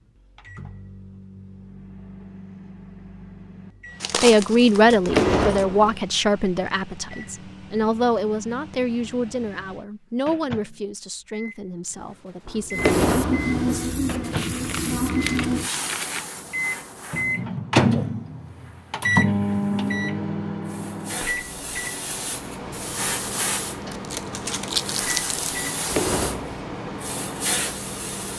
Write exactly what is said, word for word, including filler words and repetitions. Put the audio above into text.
They agreed readily, for their walk had sharpened their appetites, and although it was not their usual dinner hour, no one refused to strengthen himself with a piece of meat.